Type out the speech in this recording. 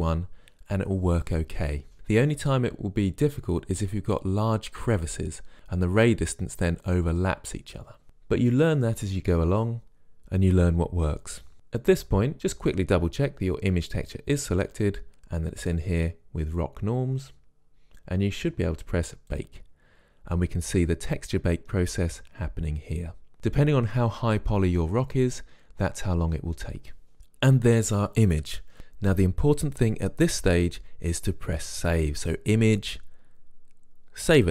one and it will work okay. The only time it will be difficult is if you've got large crevices and the ray distance then overlaps each other. But you learn that as you go along and you learn what works. At this point, just quickly double check that your image texture is selected and that it's in here with rock norms, and you should be able to press bake. And we can see the texture bake process happening here. Depending on how high poly your rock is, that's how long it will take. And there's our image. Now the important thing at this stage is to press save. So image, save it.